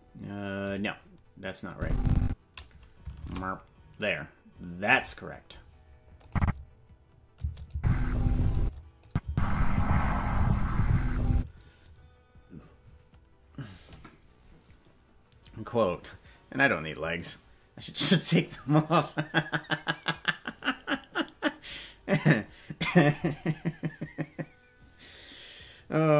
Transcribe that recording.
No, that's not right. There. That's correct. Quote, and I don't need legs. I should just take them off. Oh.